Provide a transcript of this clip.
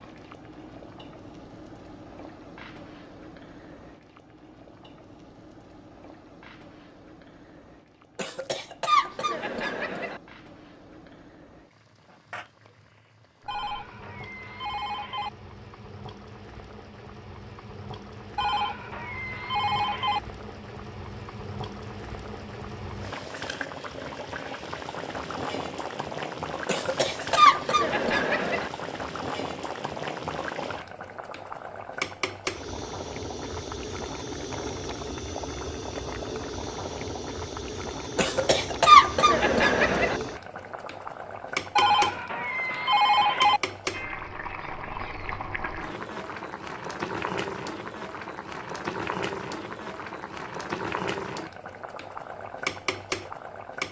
(no speech)